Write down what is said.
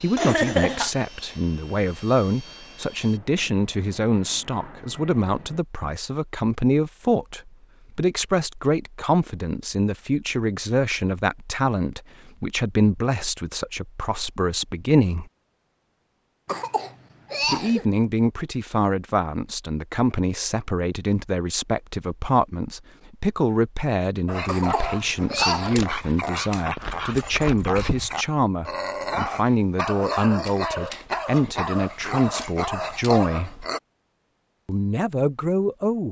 He would not even accept, in the way of loan, such an addition to his own stock as would amount to the price of a company of foot, but expressed great confidence in the future exertion of that talent which had been blessed with such a prosperous beginning. The evening being pretty far advanced, and the company separated into their respective apartments, Pickle repaired in all the impatience of youth and desire to the chamber of his charmer, and finding the door unbolted, entered in a transport of joy. "Never grow old,"